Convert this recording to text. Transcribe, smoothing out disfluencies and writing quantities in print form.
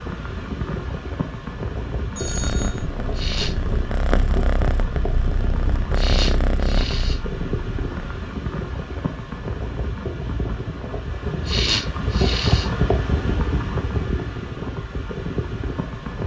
(no speech)